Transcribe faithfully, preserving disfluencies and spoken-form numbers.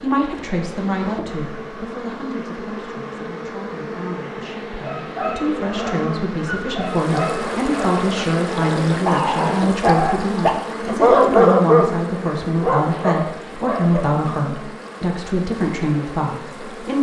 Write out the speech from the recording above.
He might have traced them right up to, but for the hundreds of horse trails that had trodden down the sheep pen, two fresh trails would be sufficient for him, and he felt as sure of finding the direction in which both would lead, as if he had run alongside the horseman without a head, or him without a heart, next to a different train of thought.